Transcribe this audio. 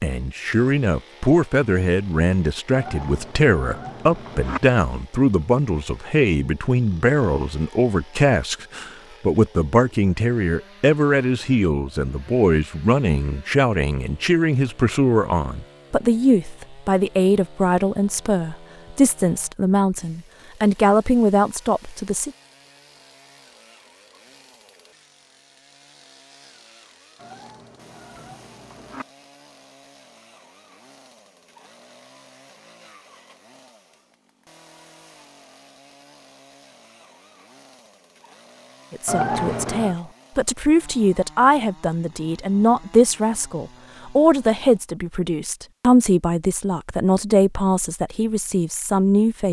And sure enough, poor Featherhead ran distracted with terror, up and down through the bundles of hay, between barrels and over casks, but with the barking terrier ever at his heels and the boys running, shouting, and cheering his pursuer on. But the youth, by the aid of bridle and spur, distanced the mountain, and galloping without stop to the city, itself to its tail. But to prove to you that I have done the deed and not this rascal, order the heads to be produced. Comes he by this luck that not a day passes that he receives some new favour.